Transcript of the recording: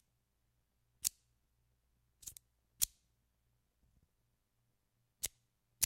(no speech)